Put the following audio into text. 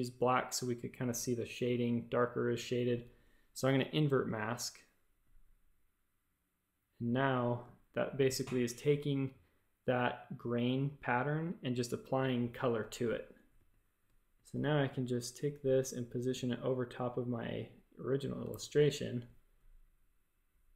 Use black so we could kind of see the shading, darker is shaded. So I'm going to invert mask. And now that basically is taking that grain pattern and just applying color to it. So now I can just take this and position it over top of my original illustration.